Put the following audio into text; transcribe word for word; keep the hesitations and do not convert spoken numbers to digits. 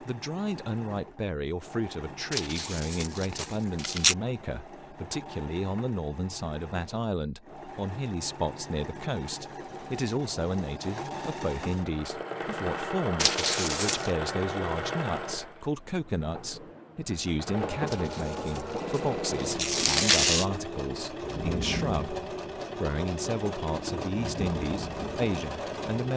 The dried unripe berry or fruit of a tree growing in great abundance in Jamaica, particularly on the northern side of that island, on hilly spots near the coast. It is also a native of both Indies. Of what form is the tree which bears those large nuts, called coconuts? It is used in cabinet making, for boxes and other articles, being a shrub, growing in several parts of the East Indies, Asia and America.